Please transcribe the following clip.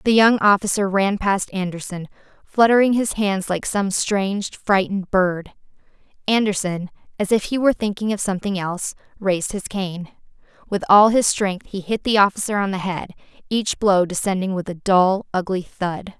The young officer ran past Anderson, fluttering his hands like some strange, frightened bird. Anderson, as if he were thinking of something else, raised his cane. With all his strength, he hit the officer on the head, each blow descending with a dull, ugly thud.